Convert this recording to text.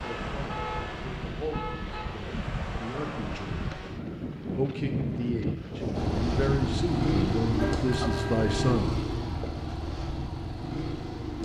O King of the age, very soon this is thy son.